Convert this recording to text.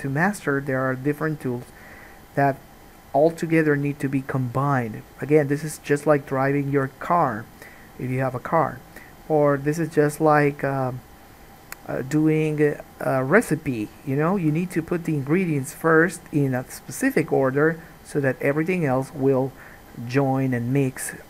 To master, there are different tools that all together need to be combined. Again, this is just like driving your car, if you have a car, or this is just like doing a recipe. You know, you need to put the ingredients first in a specific order so that everything else will join and mix